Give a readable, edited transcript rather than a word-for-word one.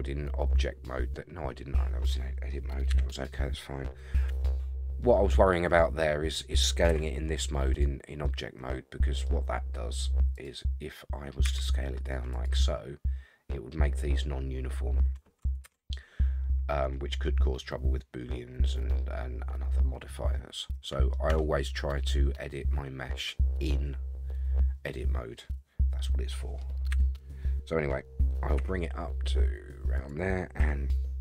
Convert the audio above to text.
in object mode. No, I didn't. That was edit mode. That was okay. That's fine. What I was worrying about there is scaling it in this mode, in object mode, because what that does is if I was to scale it down like so, it would make these non-uniform, which could cause trouble with booleans and other modifiers. So I always try to edit my mesh in edit mode. That's what it's for. So anyway, I'll bring it up to around there and